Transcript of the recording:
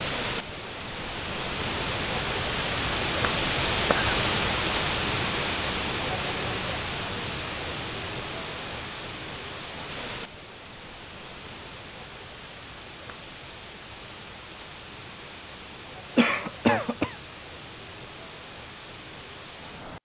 (no speech)